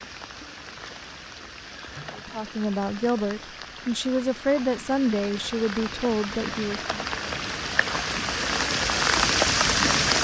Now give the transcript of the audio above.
talking about Gilbert, and she was afraid that someday she would be told that he was happy.